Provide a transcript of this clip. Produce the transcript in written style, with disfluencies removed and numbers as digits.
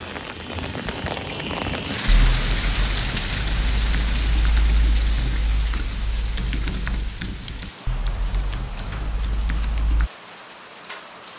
(no speech)